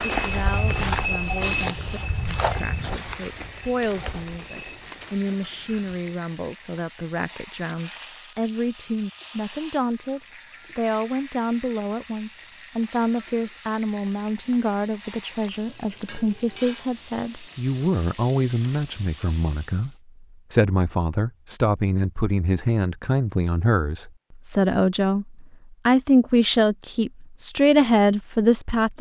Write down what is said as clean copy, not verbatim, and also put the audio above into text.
It growls and grumbles and clicks and scratches so it spoils the music when your machinery rumbles so that the racket drowns every tune. Nothing daunted, they all went down below at once and found the fierce animal mounting guard over the treasure as the princesses had said. "You were always a matchmaker, Monica," said my father, stopping and putting his hand kindly on hers. Said Ojo, "I think we shall keep straight ahead, for this path